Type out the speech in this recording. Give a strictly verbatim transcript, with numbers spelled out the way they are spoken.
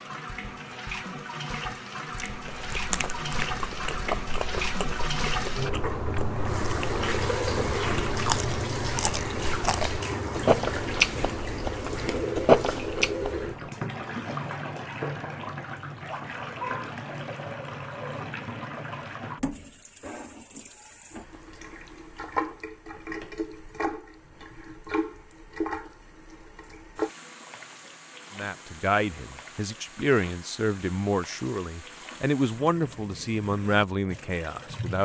To guide him, his experience served him more surely, and it was wonderful to see him unraveling the chaos without